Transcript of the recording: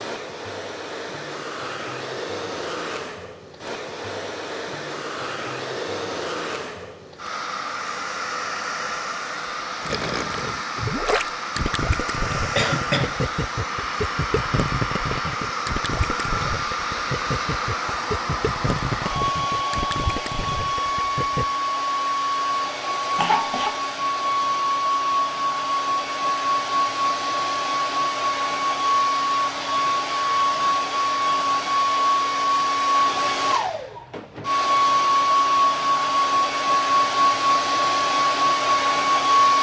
(no speech)